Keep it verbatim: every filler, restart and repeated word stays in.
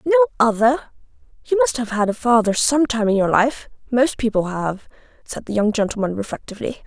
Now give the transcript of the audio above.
No other? You must have had a father sometime in your life. Most people have, said the young gentleman reflectively.